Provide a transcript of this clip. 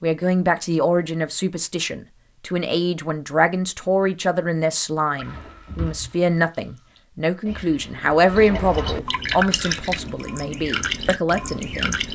We are going back to the origin of superstition, to an age when dragons tore each other in their slime. We must fear nothing. No conclusion, however improbable, almost impossible it may be. Recollect anything?